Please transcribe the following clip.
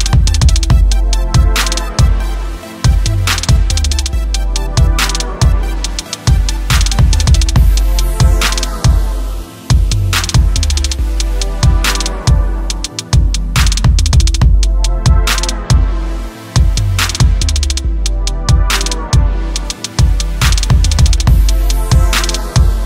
(no speech)